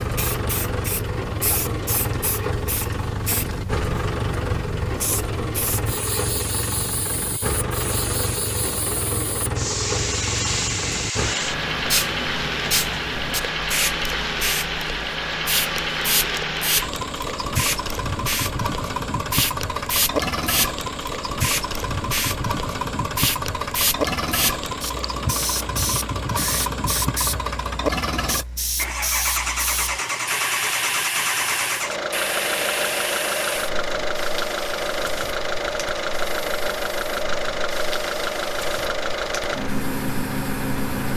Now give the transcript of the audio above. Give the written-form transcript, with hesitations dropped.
(no speech)